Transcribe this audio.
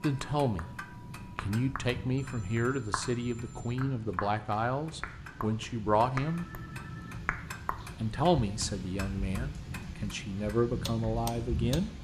Then tell me, can you take me from here to the city of the Queen of the Black Isles, whence you brought him? And tell me, said the young man, can she never become alive again?